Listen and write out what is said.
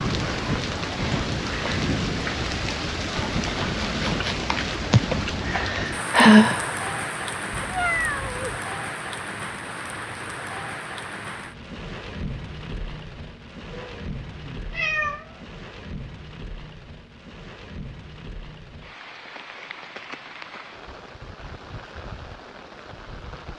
(no speech)